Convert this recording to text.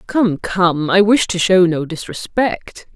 Come, I wish to show no disrespect.